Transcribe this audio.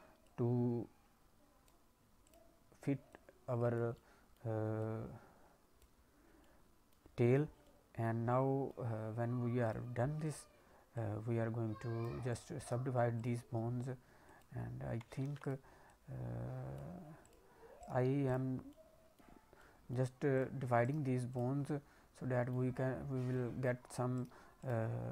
to fit our tail. And now when we are done this, we are going to just subdivide these bones, and I think I am just dividing these bones so that we will get some